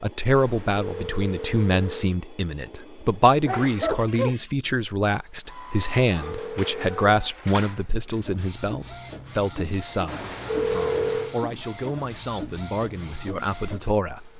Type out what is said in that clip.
A terrible battle between the two men seemed imminent. But by degrees Carlini's features relaxed. His hand, which had grasped one of the pistols in his belt, fell to his side. "Franz, or I shall go myself and bargain with your appoggiatura."